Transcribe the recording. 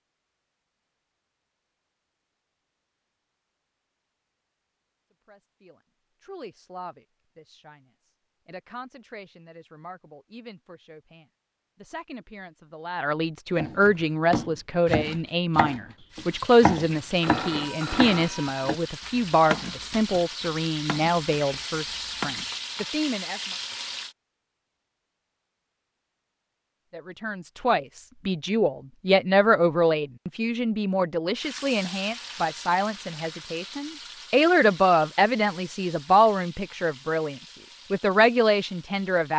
Suppressed feeling. Truly Slavic, this shyness, and a concentration that is remarkable even for Chopin. The second appearance of the latter leads to an urging, restless coda in A minor, which closes in the same key and pianissimo with a few bars of the simple, serene, now veiled first string. The theme in F minor that returns twice, bejeweled, yet never overlaid. Confusion be more deliciously enhanced by silence and hesitation? Ehlert above evidently sees a ballroom picture of brilliancy, with the regulation tender of